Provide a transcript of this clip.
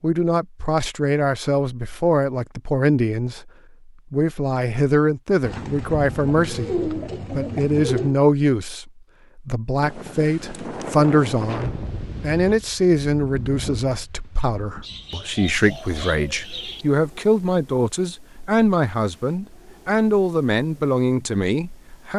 We do not prostrate ourselves before it like the poor Indians. We fly hither and thither. We cry for mercy, but it is of no use. The black fate thunders on, and in its season reduces us to powder. She shrieked with rage. You have killed my daughters and my husband and all the men belonging to me.